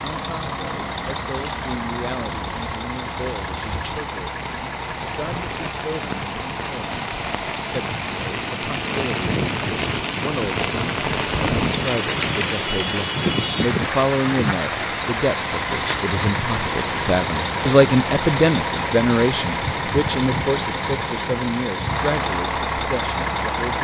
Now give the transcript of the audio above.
Our souls dream realities in a dreamless world as we interpret them, but God has bestowed on them intelligence, that is to say, the possibility of intelligence. One old hymn, a subscriber to the Decade Letters, made the following remark, the depth of which it is impossible to fathom. It is like an epidemic of veneration, which in the course of 6 or 7 years gradually took possession of the whole